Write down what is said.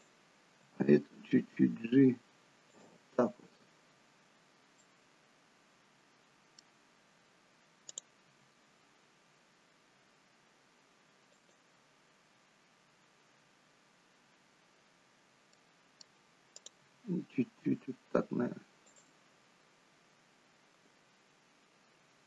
А это чуть-чуть G. Так вот. И чуть-чуть вот так, наверное.